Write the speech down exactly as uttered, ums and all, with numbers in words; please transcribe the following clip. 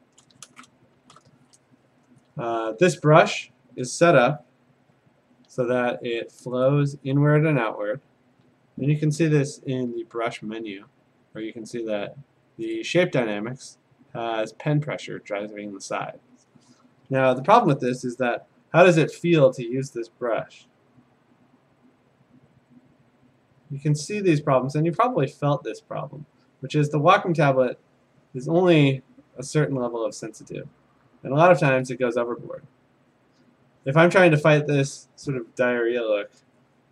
Uh, this brush is set up so that it flows inward and outward. And you can see this in the brush menu, where you can see that the shape dynamics has pen pressure driving the sides. Now the problem with this is that how does it feel to use this brush? You can see these problems, and you probably felt this problem, which is the Wacom tablet is only a certain level of sensitive, and a lot of times it goes overboard. If I'm trying to fight this sort of diarrhea look,